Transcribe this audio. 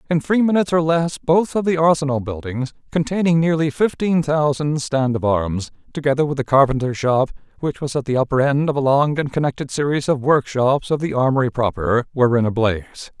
In 3 minutes or less, both of the arsenal buildings, containing nearly 15,000 stand of arms, together with the carpenter shop, which was at the upper end of a long and connected series of workshops of the armory proper, were in a blaze.